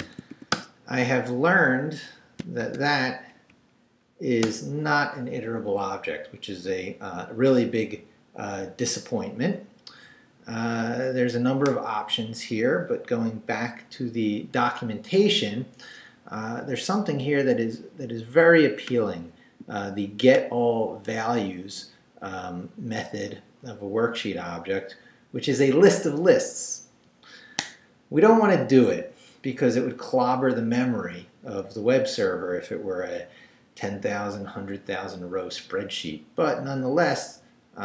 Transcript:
I have learned that that is not an iterable object, which is a really big disappointment. There's a number of options here, but going back to the documentation, there's something here that is very appealing. The get all values method of a worksheet object, which is a list of lists. We don't want to do it because it would clobber the memory of the web server if it were a 10,000, 100,000 row spreadsheet. But nonetheless,